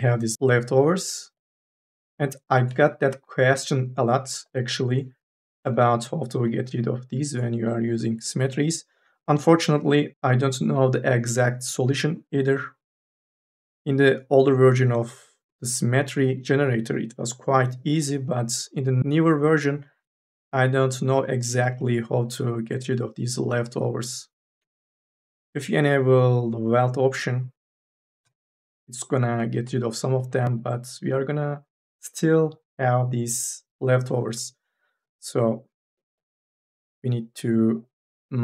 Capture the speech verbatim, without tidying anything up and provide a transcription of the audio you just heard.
have these leftovers. And I got that question a lot actually about how to get rid of these when you are using symmetries. Unfortunately, I don't know the exact solution either. In the older version of the symmetry generator, it was quite easy, but in the newer version, I don't know exactly how to get rid of these leftovers. If you enable the weld option, it's gonna get rid of some of them, but we are gonna still have these leftovers. So we need to